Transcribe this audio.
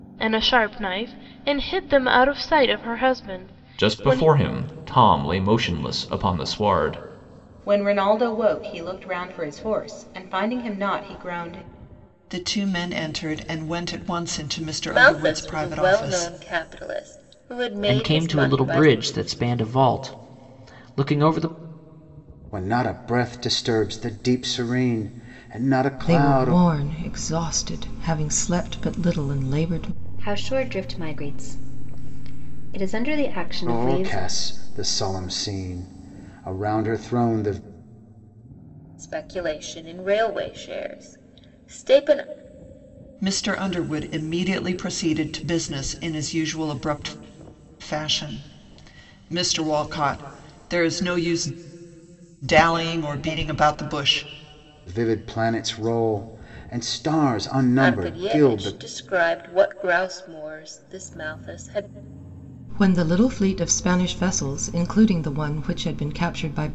and a sharp knife, and hid them out of sight of her husband. Just before him, Tom lay motionless upon the sward. When Rinaldo woke, he looked round for his horse, and finding him not, he groaned. The two men entered and went at once into Mr. Underwood's private office. Well-known capitalist who had made and came to a little bridge that spanned a vault. Looking over the... When not a breath disturbs the deep serene, and not a cloud... They were worn, exhausted, having slept but little and labored... How shore drift migrates. It is under the action of waves... casts the solemn scene. Around her throne the... Speculation in railway shares. Stapin... Mr. Underwood immediately proceeded to business in his usual abrupt fashion. Mr. Walcott, there is no use dallying or beating about the bush. Vivid planets roll, and stars unnumbered gild the... described what grouse moors this Malthus had... When the little fleet of Spanish vessels, including the one which had been captured by